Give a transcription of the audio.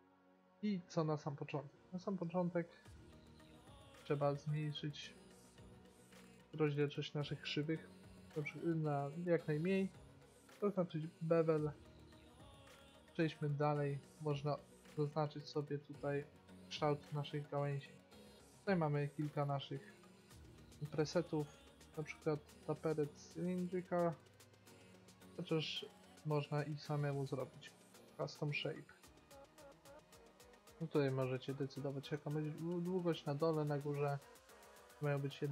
I co na sam początek? Na sam początek trzeba zmniejszyć rozdzielczość naszych krzywych na jak najmniej, zaznaczyć bevel. Przejdźmy dalej, można zaznaczyć sobie tutaj kształt naszych gałęzi. Tutaj mamy kilka naszych presetów, na przykład tapered cylindryka, chociaż można i samemu zrobić custom shape. No tutaj możecie decydować, jaka będzie długość na dole, na górze mają być